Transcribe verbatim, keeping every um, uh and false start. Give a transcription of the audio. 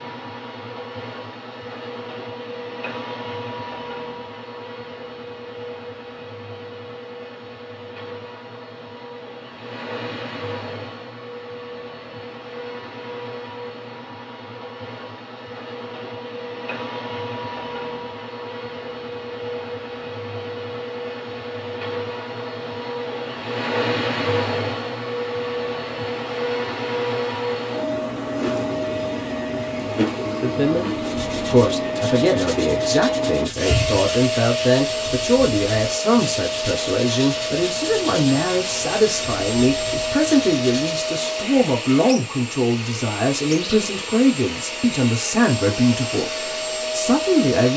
Of course, I forget now the exact things I thought and felt then, but surely I had some such persuasion. But instead of my marriage satisfying me, it presently released a storm of long-controlled desires and imprisoned cravings. On the sand were beautiful. Suddenly I